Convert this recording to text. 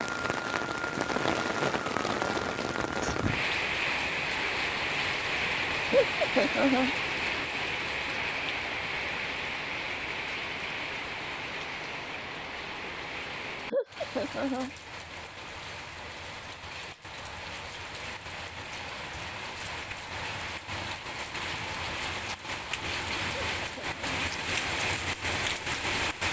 (no speech)